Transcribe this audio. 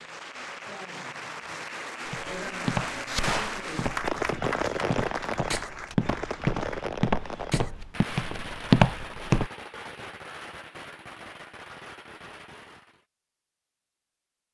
(no speech)